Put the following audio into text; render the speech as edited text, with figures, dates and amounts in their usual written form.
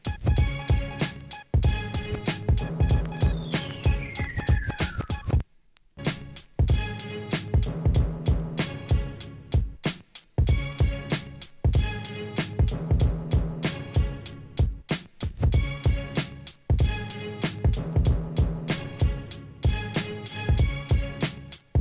(no speech)